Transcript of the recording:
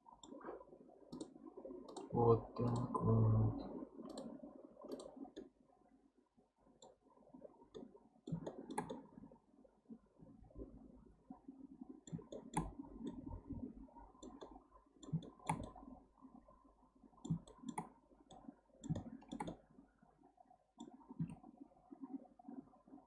Вот так вот.